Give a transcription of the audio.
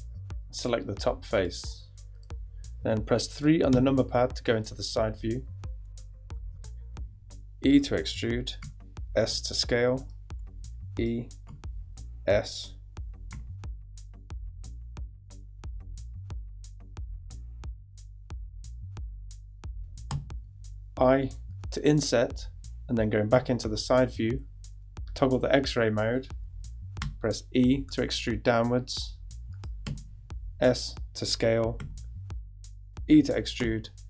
select the top face. Then press 3 on the number pad to go into the side view. E to extrude, S to scale, E, S. I to inset, and then going back into the side view, toggle the X-ray mode, press E to extrude downwards, S to scale, E to extrude,